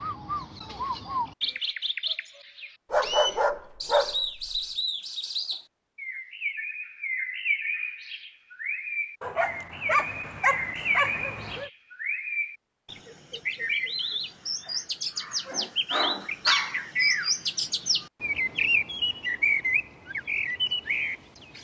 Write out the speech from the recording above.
(no speech)